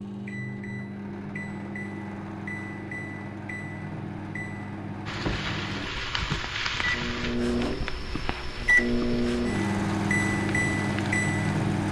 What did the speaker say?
(no speech)